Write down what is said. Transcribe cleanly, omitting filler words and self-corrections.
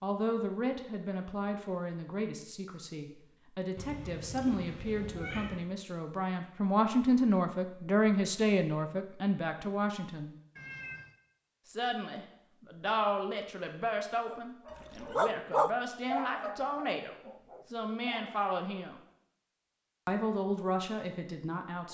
Although the writ had been applied for in the greatest secrecy, a detective suddenly appeared to accompany Mr. O'Brien from Washington to Norfolk, during his stay in Norfolk, and back to Washington. Suddenly, the door literally burst open, and Whitaker burst in like a tornado. Some men followed him. Rivaled old Russia if it did not outstrip